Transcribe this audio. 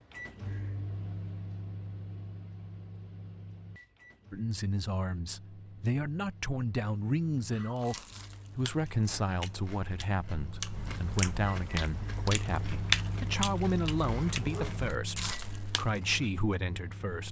In his arms. They are not torn down, rings and all. He was reconciled to what had happened, and went down again, quite happy. "The charwoman alone to be the first," cried she who had entered first.